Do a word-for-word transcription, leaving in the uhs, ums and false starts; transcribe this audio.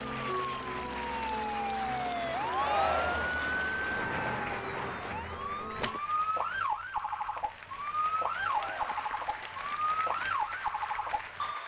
(no speech)